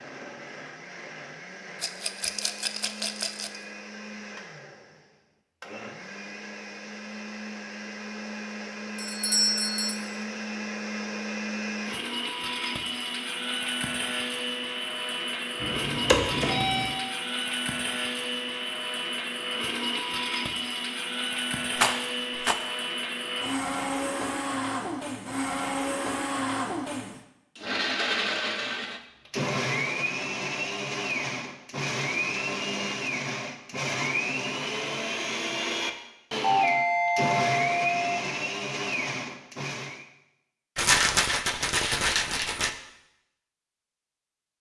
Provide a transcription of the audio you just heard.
(no speech)